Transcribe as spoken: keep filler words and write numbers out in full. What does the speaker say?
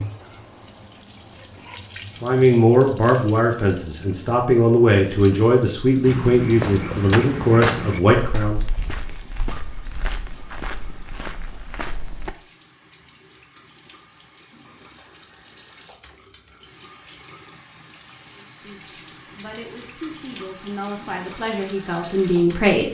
climbing more barbed wire fences and stopping on the way to enjoy the sweetly quaint music of a little chorus of white-crowned but it was too feeble to nullify the pleasure he felt in being praised.